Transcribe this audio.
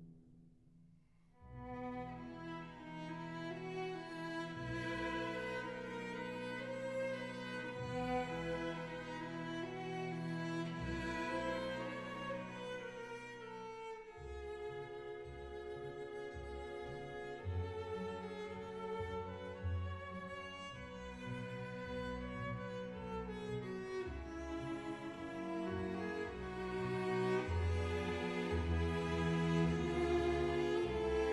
(no speech)